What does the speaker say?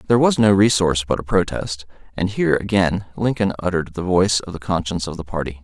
There was no resource but a protest, and here again Lincoln uttered the voice of the conscience of the party.